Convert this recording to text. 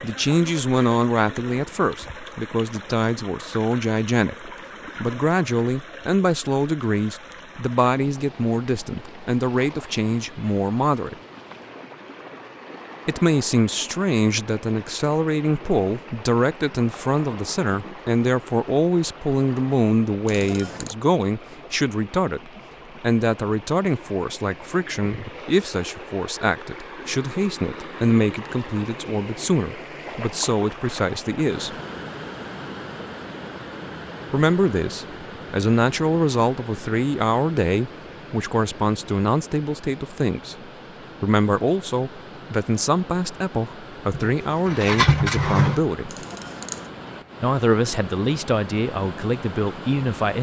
The changes went on rapidly at first, because the tides were so gigantic, but gradually, and by slow degrees, the bodies get more distant, and the rate of change more moderate. It may seem strange that an accelerating pull, directed in front of the center, and therefore always pulling the moon the way it is going, should retard it, and that a retarding force like friction, if such a force acted, should hasten it and make it complete its orbit sooner, but so it precisely is. Remember this, as a natural result of a 3-hour day, which corresponds to an unstable state of things. Remember also that in some past epoch, a 3-hour day is a probability. Neither of us had the least idea I would collect the bill even if I